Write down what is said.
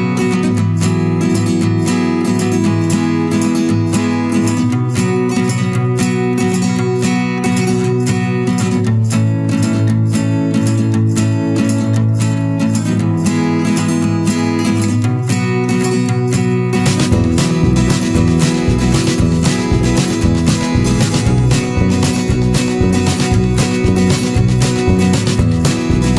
(no speech)